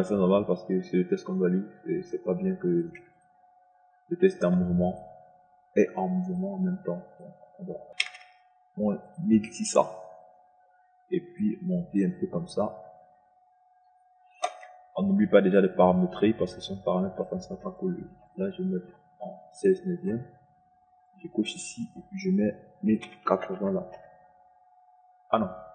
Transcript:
C'est normal parce que c'est le test qu'on valide et c'est pas bien que le test est en mouvement et en mouvement en même temps. Donc, on va mixer ça et puis monter un peu comme ça. On n'oublie pas déjà de paramétrer parce que si on paramètre pas, ça ne sera pas collé. Là, je vais mettre en 16 neuvième. Je coche ici et puis je mets mes 80 là. Ah non.